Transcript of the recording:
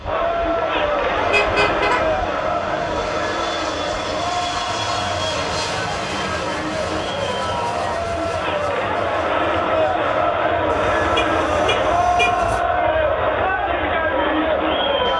(no speech)